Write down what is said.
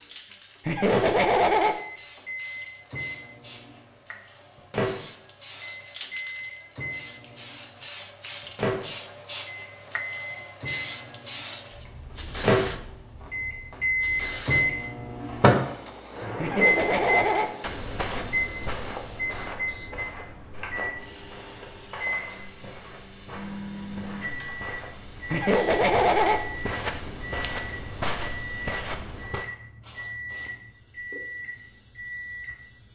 (no speech)